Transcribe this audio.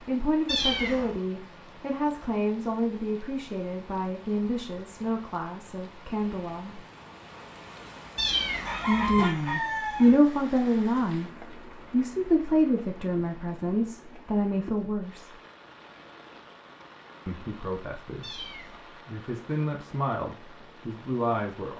In point of respectability it has claims only to be appreciated by the ambitious middle class of Camberwell." "Oh dear, you know far better than I. You simply played with Victor in my presence, that I may feel worse." he protested. If his thin lips smiled, his blue eyes were